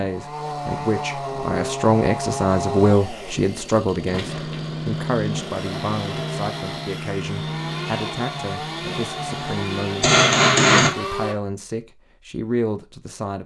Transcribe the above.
days, and which, by a strong exercise of will, she had struggled against, encouraged by the violent excitement of the occasion, had attacked her at this supreme moment. Pale and sick, she reeled to the side of